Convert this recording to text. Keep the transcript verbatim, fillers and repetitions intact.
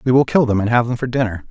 We will kill them and have them for dinner.